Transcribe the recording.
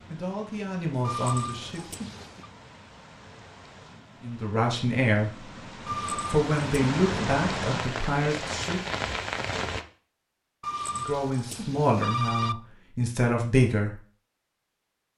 And all the animals on the ship in the rushing air, for when they look back at the pirate ship, growing smaller now instead of bigger,